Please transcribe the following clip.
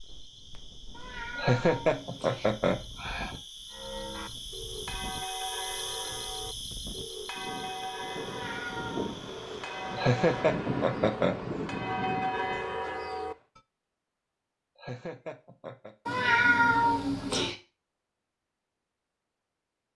(no speech)